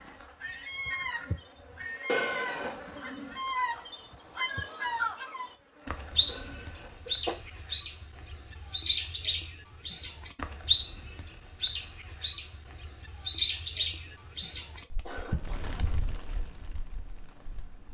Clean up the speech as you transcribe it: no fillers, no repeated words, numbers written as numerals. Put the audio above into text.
(no speech)